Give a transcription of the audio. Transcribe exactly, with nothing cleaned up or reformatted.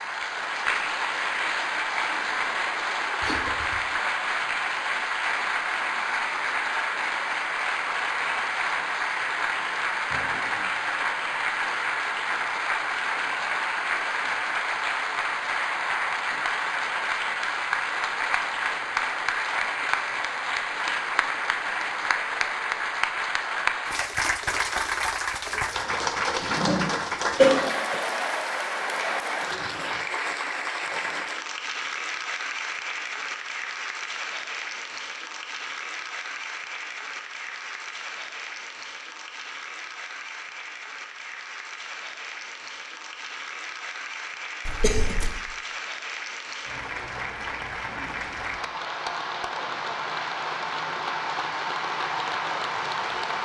(no speech)